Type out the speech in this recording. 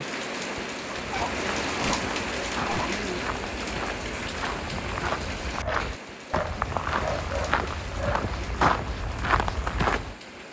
Mhm.